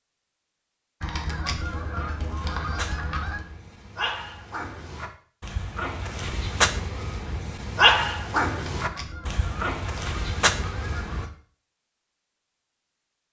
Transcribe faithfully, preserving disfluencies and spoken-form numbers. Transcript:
(no speech)